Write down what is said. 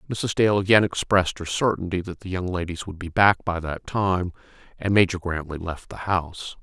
Mrs. Dale again expressed her certainty that the young ladies would be back by that time, and Major Grantley left the house.